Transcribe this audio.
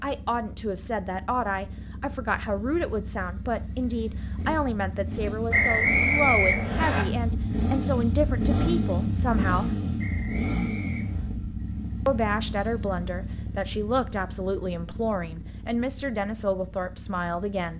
I oughtn't to have said that, ought I? I forgot how rude it would sound, but, indeed, I only meant that Saber was so slow and heavy and so indifferent to people, somehow. So abashed at her blunder that she looked absolutely imploring, and Mr. Dennis Oglethorpe smiled again.